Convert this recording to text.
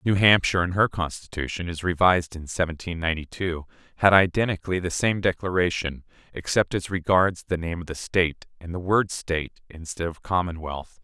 New Hampshire in her constitution, as revised in 1792, had identically the same declaration, except as regards the name of the state and the word state instead of commonwealth.